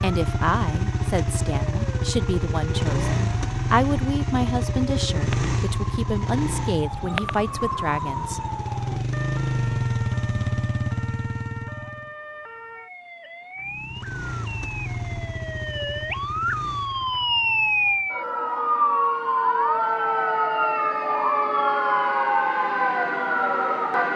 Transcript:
"And if I," said Stanna, "should be the one chosen, I would weave my husband a shirt which will keep him unscathed when he fights with dragons."